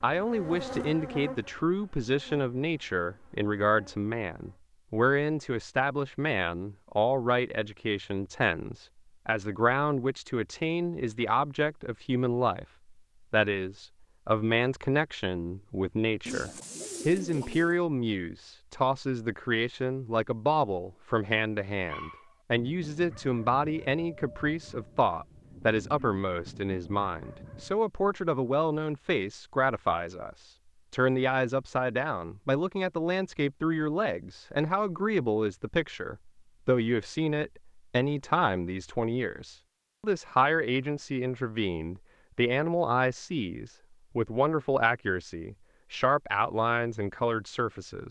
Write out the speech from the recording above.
I only wish to indicate the true position of nature in regard to man, wherein to establish man all right education tends, as the ground which to attain is the object of human life, that is, of man's connection with nature. His imperial muse tosses the creation like a bauble from hand to hand, and uses it to embody any caprice of thought that is uppermost in his mind. So a portrait of a well-known face gratifies us. Turn the eyes upside down by looking at the landscape through your legs, and how agreeable is the picture, though you have seen it any time these 20 years. This higher agency intervened, the animal eye sees, with wonderful accuracy, sharp outlines and colored surfaces,